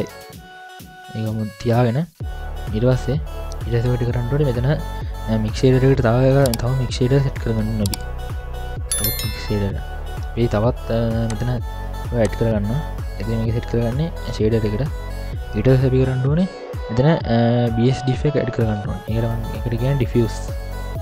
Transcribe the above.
ඒකම තියාගෙන ඊට පස්සේ ඊට කරන්න ඕනේ මෙතන මික්සර් එකට තව මික්සර් සෙට් කරගන්න අපි තවත් මික්සර් මේ තවත් මෙතන ඇඩ් කරගන්න එතන මේක සෙට් කරගන්නේ ෂේඩර් එකට ඊට පස්සේ අපි කරන්න ඕනේ මෙතන BSDF එක ඇඩ් කරගන්න ඕනේ ඒකට කියන්නේ ඩිෆියුස්